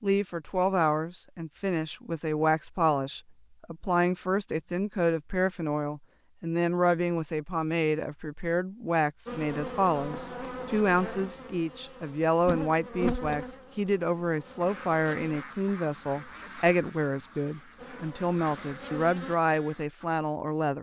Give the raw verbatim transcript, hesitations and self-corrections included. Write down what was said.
Leave for twelve hours and finish with a wax polish, applying first a thin coat of paraffin oil and then rubbing with a pomade of prepared wax made as follows. Two ounces each of yellow and white beeswax heated over a slow fire in a clean vessel, agate ware is good, until melted, rub dry with a flannel or leather.